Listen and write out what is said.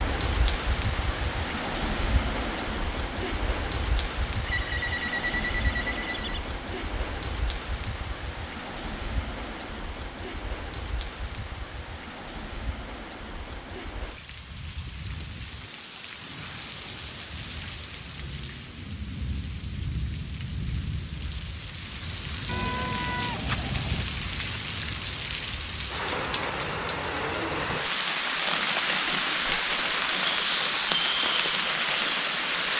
(no speech)